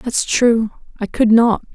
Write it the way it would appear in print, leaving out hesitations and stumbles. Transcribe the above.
That's true. I could not.